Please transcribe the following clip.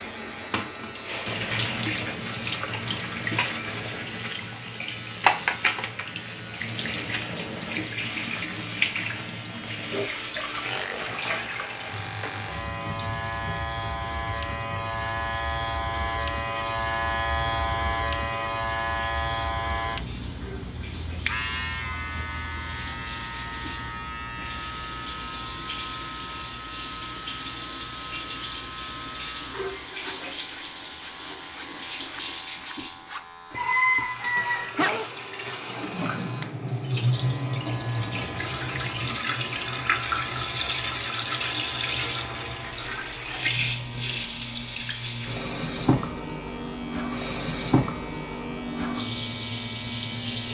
(no speech)